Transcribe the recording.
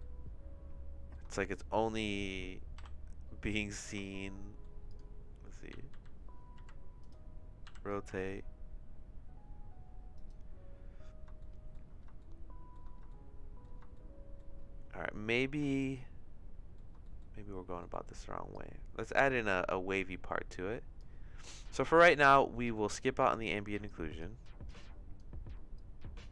It's like it's only being seen. Let's see. Rotate. Alright, maybe we're going about this the wrong way. Let's add in a wavy part to it. So for right now, we will skip out on the ambient occlusion.